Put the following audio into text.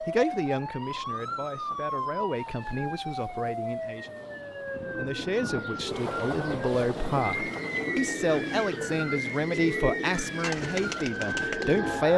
He gave the young commissioner advice about a railway company which was operating in Asia Minor, and the shares of which stood a little below par. Please sell Alexander's remedy for asthma and hay fever. Don't fail.